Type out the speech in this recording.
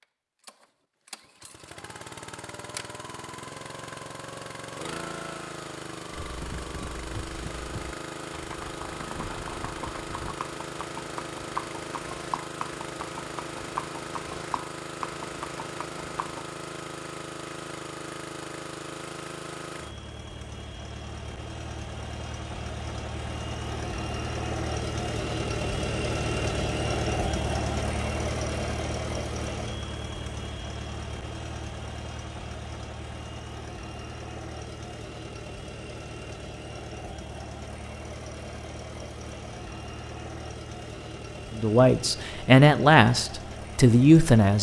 The whites, and at last to the euthanasia.